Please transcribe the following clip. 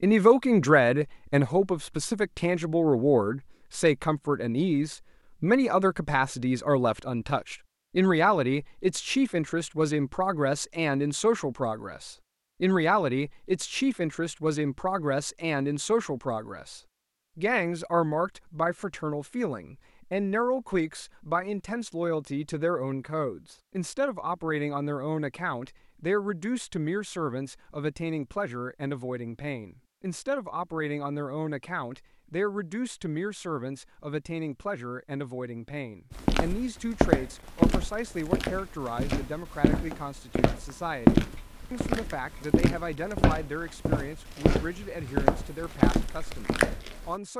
In evoking dread and hope of specific tangible reward, say comfort and ease, many other capacities are left untouched. In reality, its chief interest was in progress and in social progress. Gangs are marked by fraternal feeling, and narrow cliques by intense loyalty to their own codes. Instead of operating on their own account, they are reduced to mere servants of attaining pleasure and avoiding pain. And these two traits are precisely what characterize the democratically constituted society. From the fact that they have identified their experience with rigid adherence to their past customs. On such